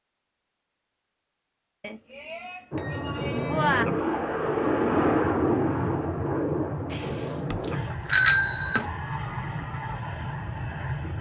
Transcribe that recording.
Wah.